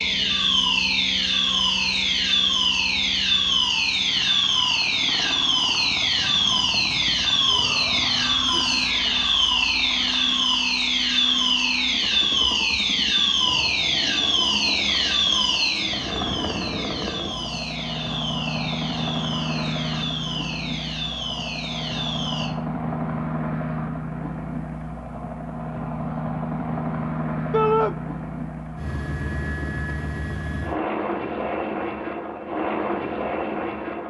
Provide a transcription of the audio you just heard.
(no speech)